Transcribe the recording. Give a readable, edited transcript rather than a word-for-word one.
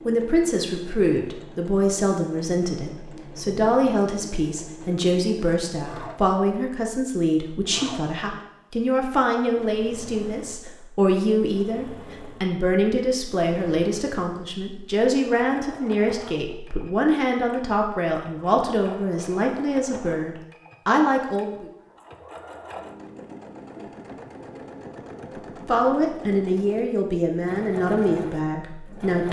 When the princess reproved, the boy seldom resented it. So Dolly held his peace, and Josie burst out, following her cousin's lead, which she thought a hack. "Can your fine young ladies do this? Or you either?" And burning to display her latest accomplishment, Josie ran to the nearest gate, put one hand on the top rail, and vaulted over as lightly as a bird. "I like old..." Follow it, and in a year you'll be a man and not a meal bag. Now